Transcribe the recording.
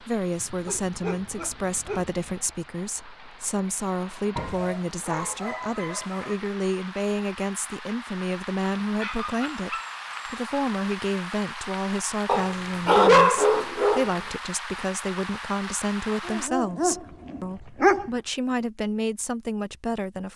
Various were the sentiments expressed by the different speakers, some sorrowfully deploring the disaster, others more eagerly inveighing against the infamy of the man who had proclaimed it. To the former he gave vent to all his sarcasm and bitterness. They liked it just because they wouldn't condescend to it themselves. But she might have been made something much better than a